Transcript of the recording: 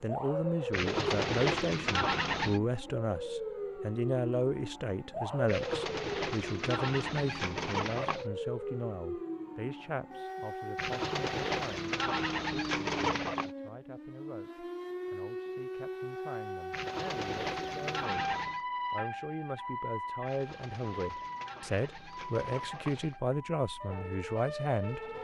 then all the misery of that low station will rest on us, and in our low estate as Meleks, we shall govern this nation in love and self-denial. These chaps, after the passing of the time, tied up in a rope, an old sea captain tying them. I am sure you must be both tired and hungry, said, were executed by the draftsman whose right hand